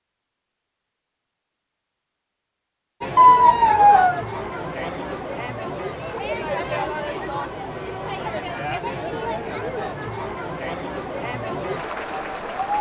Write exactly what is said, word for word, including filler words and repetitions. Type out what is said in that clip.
(no speech)